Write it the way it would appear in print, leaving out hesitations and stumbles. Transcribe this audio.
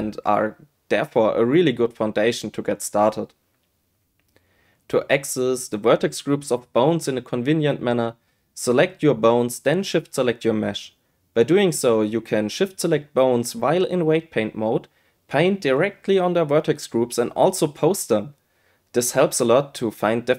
and are therefore a really good foundation to get started. To access the vertex groups of bones in a convenient manner, select your bones, then shift select your mesh. By doing so, you can shift select bones while in weight paint mode, paint directly on their vertex groups and also post them. This helps a lot to find